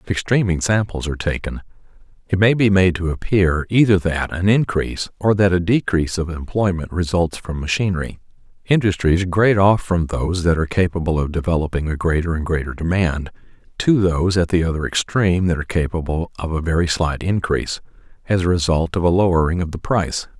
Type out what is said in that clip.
extreme examples are taken, it may be made to appear either that an increase or that a decrease of employment results from machinery. Industries grade off from those that are capable of developing a greater and greater demand to those at the other extreme that are capable of a very slight increase as a result of a lowering of the price.